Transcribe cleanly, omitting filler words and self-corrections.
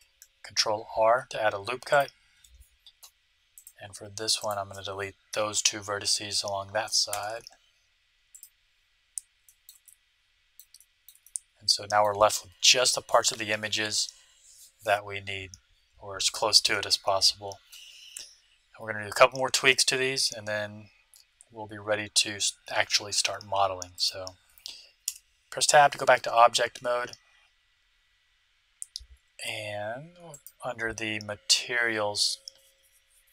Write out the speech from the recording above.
Control R to add a loop cut. And for this one, I'm going to delete those two vertices along that side. And so now we're left with just the parts of the images that we need, or as close to it as possible. And we're going to do a couple more tweaks to these, and then we'll be ready to actually start modeling. So press Tab to go back to object mode. And under the materials